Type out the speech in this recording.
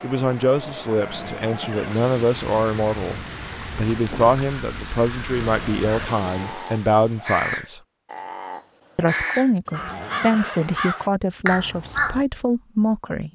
It was on Joseph's lips to answer that none of us are immortal, but he bethought him that the pleasantry might be ill-timed, and bowed in silence. Raskolnikov fancied he caught a flash of spiteful mockery